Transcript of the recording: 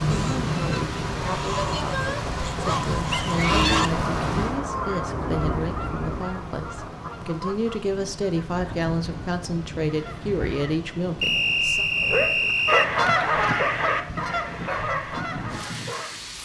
They had raked from the fireplace. Continued to give a steady 5 gallons of concentrated fury at each milking.